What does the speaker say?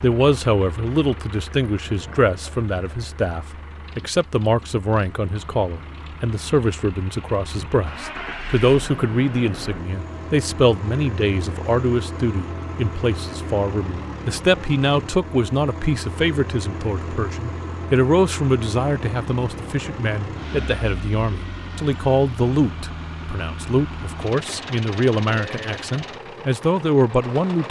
There was, however, little to distinguish his dress from that of his staff, except the marks of rank on his collar and the service ribbons across his breast. To those who could read the insignia, they spelled many days of arduous duty in places far removed. The step he now took was not a piece of favoritism toward Pershing. It arose from a desire to have the most efficient men at the head of the army, actually called the Loot, pronounced loot, of course, in the real American accent, as though there were but one lieutenant